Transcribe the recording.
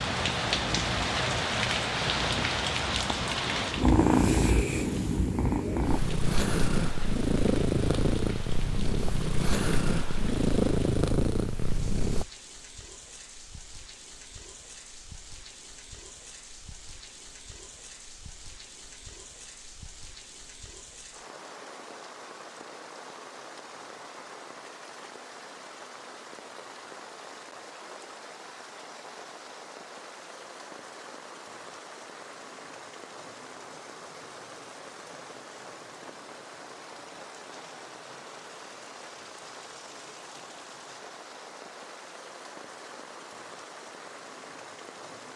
(no speech)